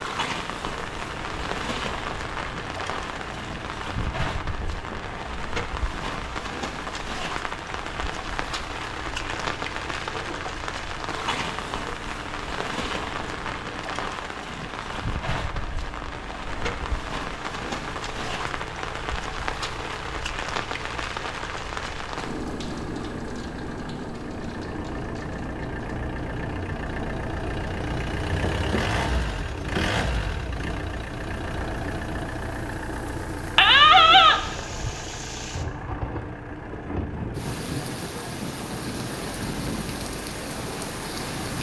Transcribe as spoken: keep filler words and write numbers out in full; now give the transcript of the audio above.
(no speech)